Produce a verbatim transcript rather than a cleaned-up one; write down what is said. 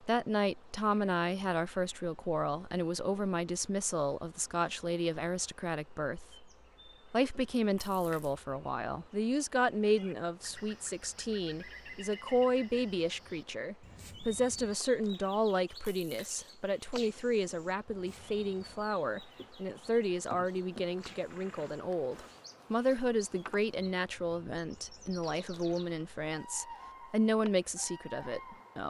That night, Tom and I had our first real quarrel, and it was over my dismissal of the Scotch lady of aristocratic birth. Life became intolerable for a while. The Yozgat maiden of Sweet Sixteen is a coy, babyish creature, possessed of a certain doll-like prettiness, but at twenty-three is a rapidly fading flower, and at thirty is already beginning to get wrinkled and old. Motherhood is the great and natural event in the life of a woman in France, and no one makes a secret of it. No.